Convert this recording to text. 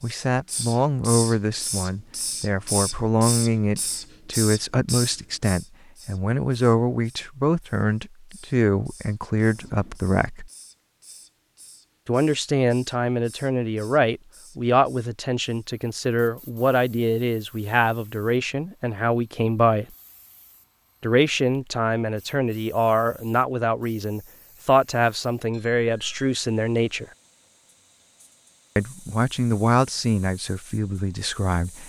We sat long over this one, therefore prolonging it to its utmost extent, and when it was over we both turned to and cleared up the wreck. To understand time and eternity aright, we ought with attention to consider what idea it is we have of duration and how we came by it. Duration, time, and eternity are, not without reason, thought to have something very abstruse in their nature. Watching the wild scene I've so feebly described,